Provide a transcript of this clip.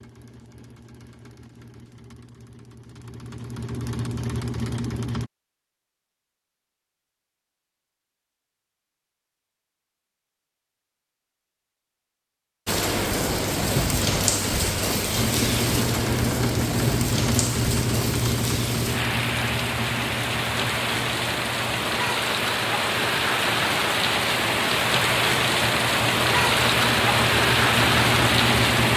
(no speech)